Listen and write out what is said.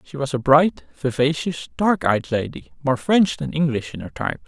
She was a bright, vivacious, dark-eyed lady, more French than English in her type.